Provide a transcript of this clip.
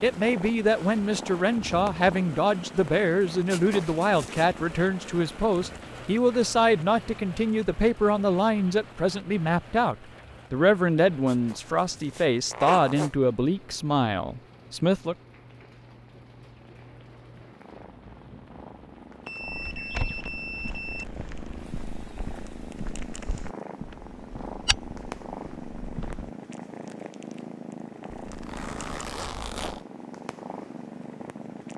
It may be that when Mr. Renshaw, having dodged the bears and eluded the wildcat, returns to his post, he will decide not to continue the paper on the lines at presently mapped out. The Reverend Edwin's frosty face thawed into a bleak smile. Smith looked.